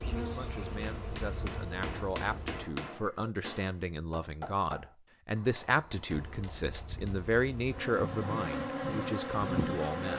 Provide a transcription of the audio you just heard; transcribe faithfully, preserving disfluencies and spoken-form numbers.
Inasmuch as man possesses a natural aptitude for understanding and loving God, and this aptitude consists in the very nature of the mind, which is common to all men.